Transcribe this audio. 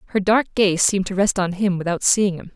Her dark gaze seemed to rest on him without seeing him.